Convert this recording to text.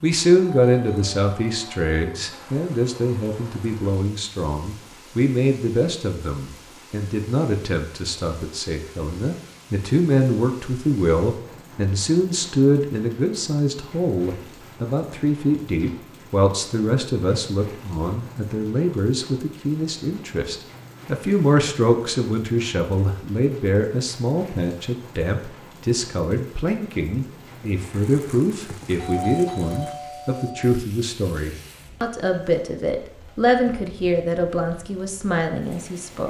We soon got into the southeast trades, and as they happened to be blowing strong, we made the best of them, and did not attempt to stop at St. Helena. The 2 men worked with a will, and soon stood in a good-sized hole, about 3 feet deep, whilst the rest of us looked on at their labours with the keenest interest. A few more strokes of winter's shovel laid bare a small patch of damp, discoloured planking, a further proof, if we needed one, of the truth of the story. Not a bit of it. Levin could hear that Oblonsky was smiling as he spoke.